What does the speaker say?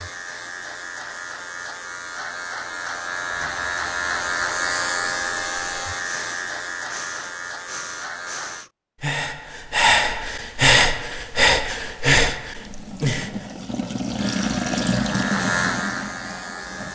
(no speech)